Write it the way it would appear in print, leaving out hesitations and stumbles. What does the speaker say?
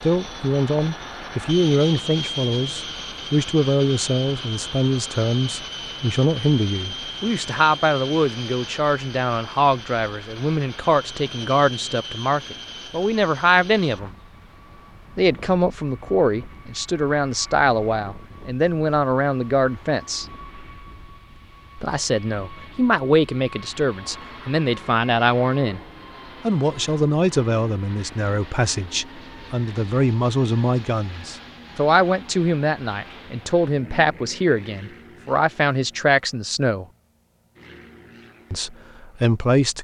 Still, he went on, if you and your own French followers wish to avail yourselves of the Spaniards' terms, we shall not hinder you. We used to hop out of the woods and go charging down on hog drivers and women in carts taking garden stuff to market, but we never hived any of them. They had come up from the quarry and stood around the stile a while, and then went on around the garden fence. But I said no, he might wake and make a disturbance, and then they'd find out I weren't in. And what shall the night avail them in this narrow passage, under the very muzzles of my guns? So I went to him that night, and told him Pap was here again, for I found his tracks in the snow. And placed